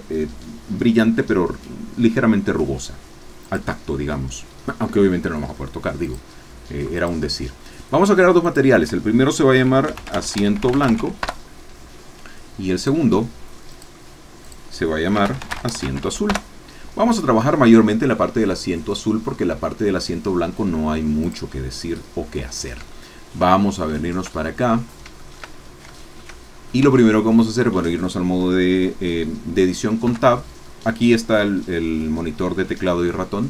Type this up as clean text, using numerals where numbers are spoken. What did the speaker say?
brillante, pero ligeramente rugosa, al tacto, digamos. Aunque obviamente no lo vamos a poder tocar, digo, era un decir. Vamos a crear dos materiales. El primero se va a llamar asiento blanco y el segundo se va a llamar asiento azul. Vamos a trabajar mayormente la parte del asiento azul porque la parte del asiento blanco no hay mucho que decir o que hacer. Vamos a venirnos para acá. Y lo primero que vamos a hacer es, bueno, irnos al modo de edición con Tab. Aquí está el monitor de teclado y ratón.